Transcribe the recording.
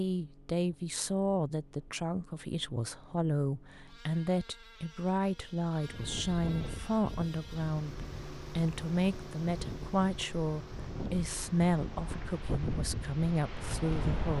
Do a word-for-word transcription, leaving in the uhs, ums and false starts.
Davy saw that the trunk of it was hollow, and that a bright light was shining far underground, and to make the matter quite sure, a smell of cooking was coming up through the hole.